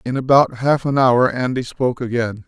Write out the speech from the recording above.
In about half an hour, Andy spoke again.